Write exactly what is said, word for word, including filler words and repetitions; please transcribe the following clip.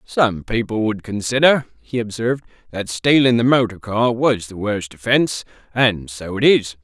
"Some people would consider," he observed, "that stealing the motor car was the worst offence, and so it is.